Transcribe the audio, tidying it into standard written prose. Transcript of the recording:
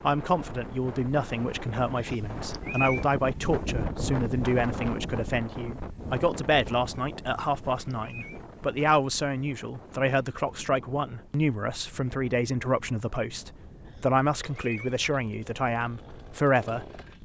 I am confident you will do nothing which can hurt my feelings, and I will die by torture sooner than do anything which could offend you. I got to bed last night at 9:30, but the hour was so unusual that I heard the clock strike 1, numerous from 3 days' interruption of the post, that I must conclude with assuring you that I am, for ever,